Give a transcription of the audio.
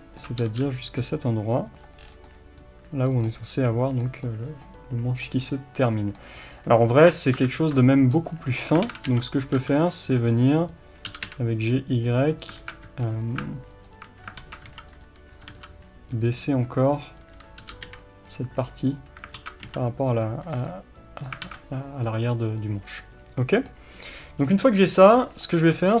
c'est-à-dire jusqu'à cet endroit, là où on est censé avoir donc le manche qui se termine. Alors en vrai, c'est quelque chose de même beaucoup plus fin, donc ce que je peux faire, c'est venir avec GY, baisser encore cette partie par rapport à l'arrière du manche. Ok? Donc une fois que j'ai ça, ce que je vais faire,